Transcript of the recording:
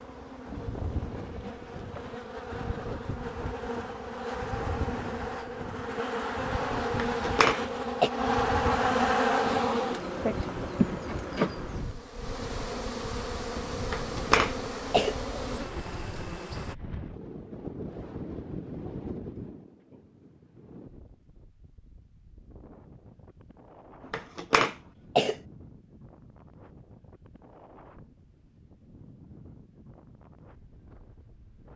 (no speech)